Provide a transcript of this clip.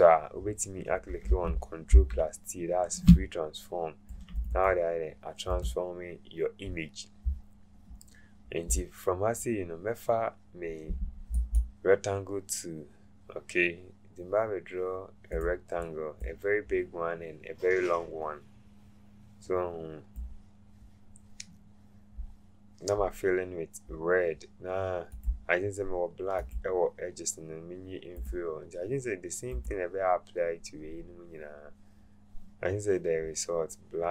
Wait me click on Ctrl+T, that's free transform. Now they are transforming your image. And if from us, mefa me rectangle to okay, the bar draw a rectangle, a very big one and a very long one. So now I'm filling with red. Now I didn't say more black or edges in the mini influence. I didn't say the same thing I apply to it. I didn't say the result black.